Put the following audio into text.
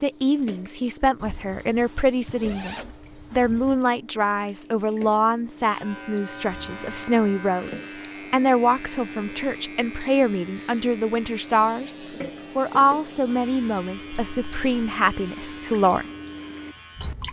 The evenings he spent with her in her pretty sitting room, their moonlight drives over lawn satin smooth stretches of snowy roads, and their walks home from church and prayer meeting under the winter stars, were all so many moments of supreme happiness to Lauren.